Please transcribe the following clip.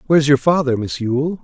Where's your father, Miss Yule?